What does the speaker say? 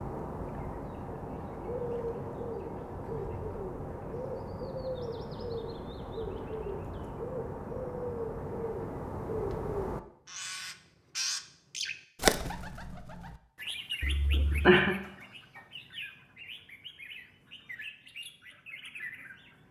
(no speech)